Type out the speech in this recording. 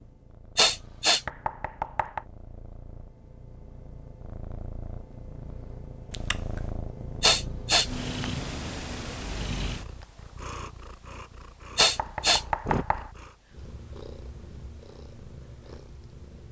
(no speech)